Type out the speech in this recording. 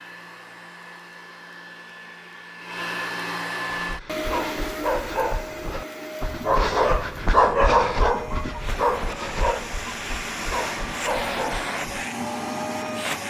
(no speech)